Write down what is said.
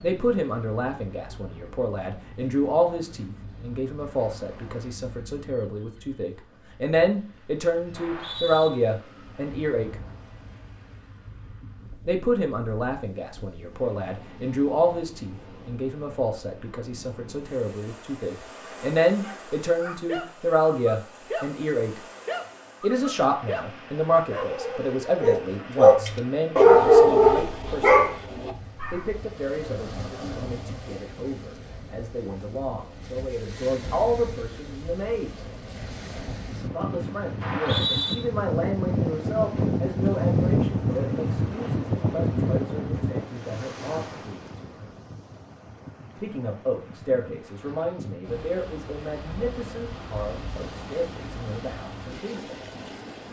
They put him under laughing gas one year, poor lad, and drew all his teeth, and gave him a false set because he suffered so terribly with toothache. And then it turned into neuralgia and earache. They put him under laughing gas one year, poor lad, and drew all his teeth, and gave him a false set because he suffered so terribly with toothache. And then it turned into neuralgia and earache. It is a shop now in the marketplace, but it was evidently once the men's shop of some great person. They picked up various other men who wanted to get it over as they went along, until they had absorbed all the persons in the maze. Thoughtless friends, and even my landlady herself has no admiration for it, and excuses its presence by the circumstances that have offered it to her. Speaking of oak staircases reminds me that there is a magnificent carved oak staircase in one of the houses in Kingston.